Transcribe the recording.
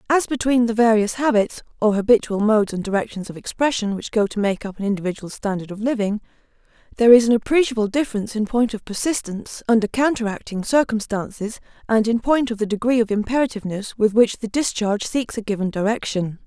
As between the various habits, or habitual modes and directions of expression which go to make up an individual's standard of living, there is an appreciable difference in point of persistence under counteracting circumstances and in point of the degree of imperativeness with which the discharge seeks a given direction.